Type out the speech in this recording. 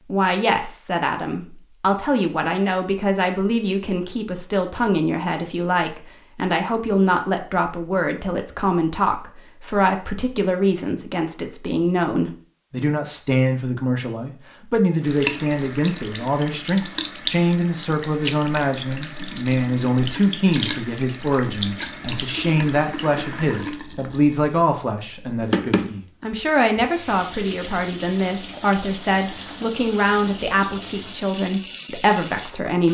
"Why, yes," said Adam. "I'll tell you what I know, because I believe you can keep a still tongue in your head if you like, and I hope you'll not let drop a word till it's common talk, for I've particular reasons against its being known." They do not stand for the commercial life, but neither do they stand against it with all their strength. Chained in the circle of his own imaginings, man is only too keen to forget his origins and to shame that flesh of his that bleeds like all flesh and that is good to eat. "I'm sure I never saw a prettier party than this," Arthur said, looking round at the apple-cheeked children. "Did ever vex her any